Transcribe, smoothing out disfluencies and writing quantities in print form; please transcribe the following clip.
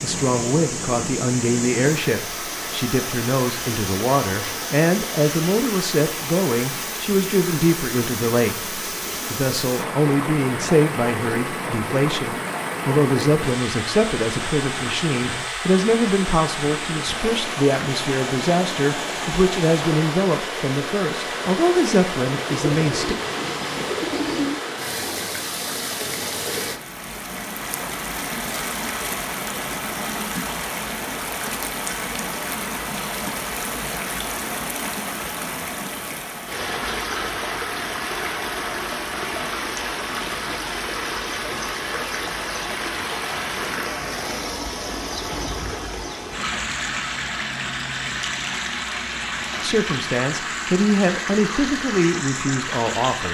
A strong wind caught the ungainly airship. She dipped her nose into the water, and as the motor was set going, she was driven deeper into the lake, the vessel only being saved by hurried deflation. Although the Zeppelin was accepted as a perfect machine, it has never been possible to disperse the atmosphere of disaster with which it has been enveloped from the first. Although the Zeppelin is the mainstay. Circumstance that he had unequivocally refused all offers.